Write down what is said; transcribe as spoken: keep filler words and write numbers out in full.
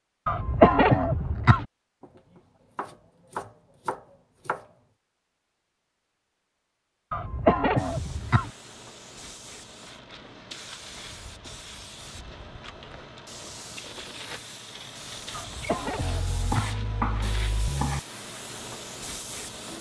(no speech)